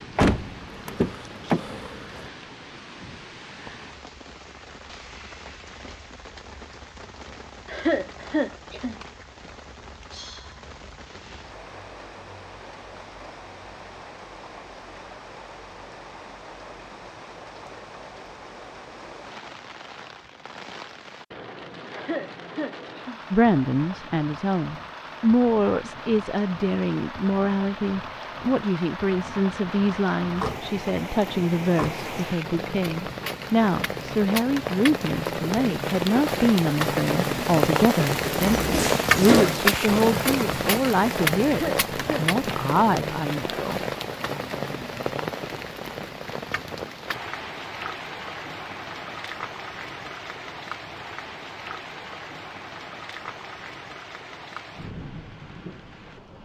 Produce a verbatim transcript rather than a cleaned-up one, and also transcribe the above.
Brandon's and his home. Morse is a daring morality. What do you think, for instance, of these lines? She said, touching the verse with her bouquet. Now, Sir Harry's rudeness to Meg had not been, I'm afraid, altogether accidental. We would speak the whole truth, or like to hear it. Not I, I know.